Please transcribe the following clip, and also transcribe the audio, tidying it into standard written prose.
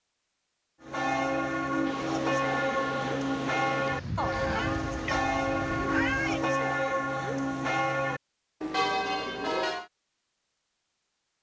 (no speech)